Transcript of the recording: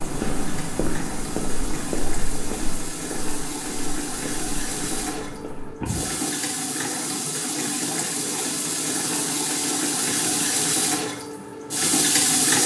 (no speech)